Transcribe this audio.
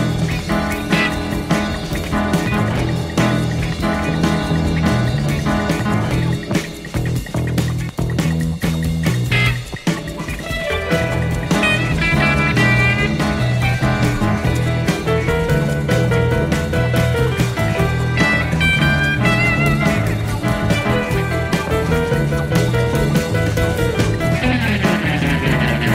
(no speech)